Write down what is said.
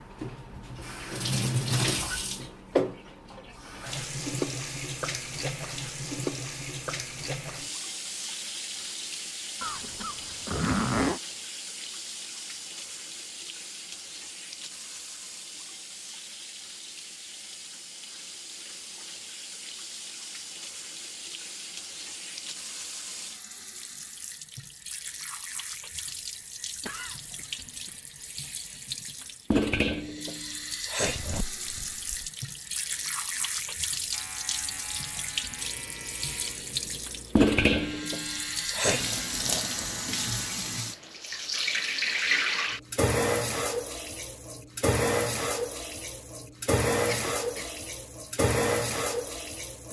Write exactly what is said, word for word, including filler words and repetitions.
(no speech)